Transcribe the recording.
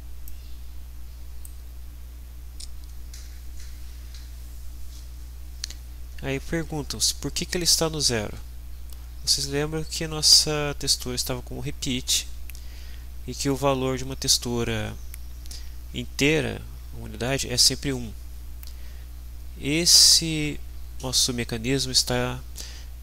Aí perguntam-se por que ele está no 0. Vocês lembram que nossa textura estava como repeat e que o valor de uma textura inteira, uma unidade, é sempre 1. Esse nosso mecanismo está